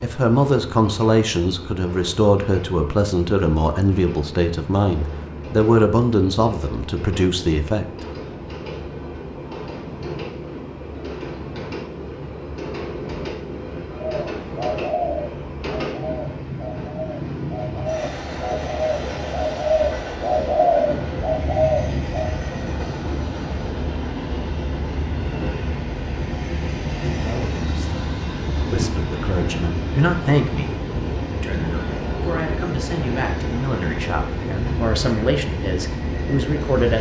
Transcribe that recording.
If her mother's consolations could have restored her to a pleasanter and more enviable state of mind, there were abundance of them to produce the effect. Whispered the clergyman. "Do not thank me," returned the notary, "for I have come to send you back to the millinery shop, or some relation of his, who is recorded as